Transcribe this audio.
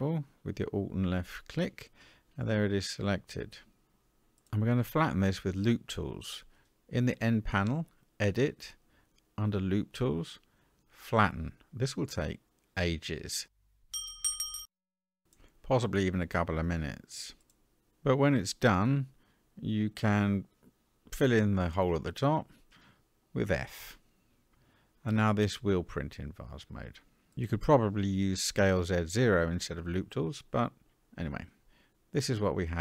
before with your Alt and left click, and there it is selected. And we're going to flatten this with Loop Tools. In the end panel, Edit, under Loop Tools, Flatten. This will take ages, possibly even a couple of minutes. But when it's done, you can fill in the hole at the top with F. And now this will print in vase mode. You could probably use Scale Z0 instead of Loop Tools, but anyway, this is what we have.